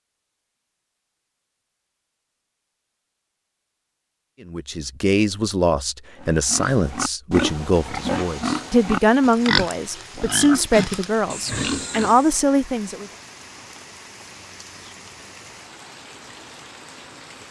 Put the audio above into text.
in which his gaze was lost, and a silence which engulfed his voice. It had begun among the boys, but soon spread to the girls, and all the silly things that were